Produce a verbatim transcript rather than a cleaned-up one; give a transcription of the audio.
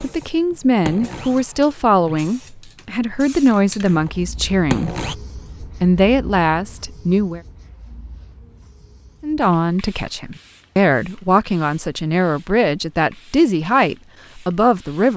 But the king's men, who were still following, had heard the noise of the monkeys cheering, and they at last knew where and on to catch him. Scared, walking on such a narrow bridge at that dizzy height above the river.